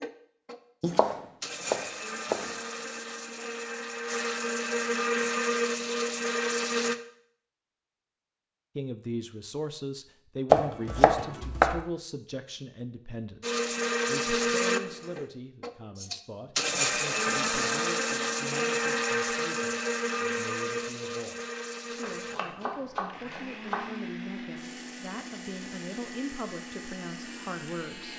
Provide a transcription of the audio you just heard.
Of these resources, they were resistant to total subjection and dependence. A precarious liberty, the Commons thought, my uncle's unfortunate infirmity met him, that of being unable in public to pronounce hard words.